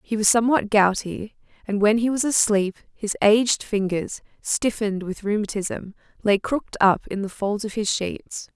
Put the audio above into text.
He was somewhat gouty, and when he was asleep, his aged fingers, stiffened with rheumatism, lay crooked up in the folds of his sheets.